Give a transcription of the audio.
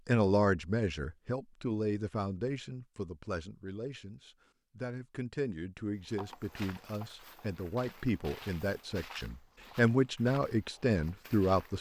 in a large measure, helped to lay the foundation for the pleasant relations that have continued to exist between us and the white people in that section, and which now extend throughout the